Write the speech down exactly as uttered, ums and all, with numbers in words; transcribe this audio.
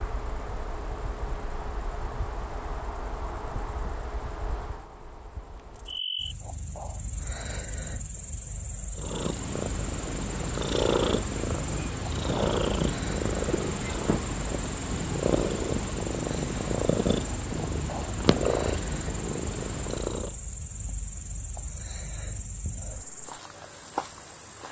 (no speech)